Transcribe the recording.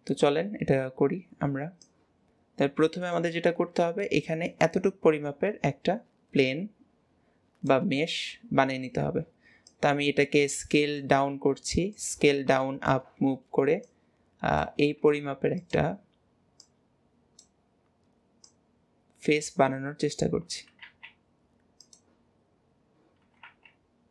তো চলেন এটা করি আমরা। তার প্রথমে আমাদের যেটা করতে হবে, এখানে এতটুক পরিমাপের একটা প্লেন বা মেশ বানিয়ে নিতে হবে। তো আমি এটাকে স্কেল ডাউন করছি, স্কেল ডাউন আপ মুভ করে এই পরিমাপের একটা ফেস বানানোর চেষ্টা করছি।